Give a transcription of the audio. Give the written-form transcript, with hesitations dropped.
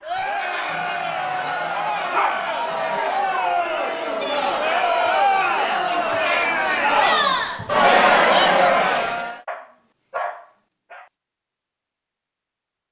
(no speech)